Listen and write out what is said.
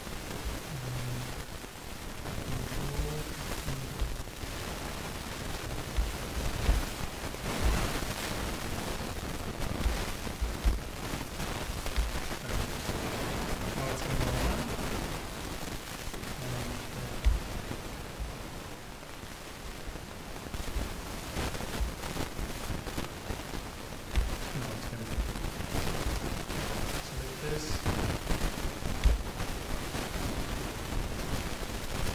(no speech)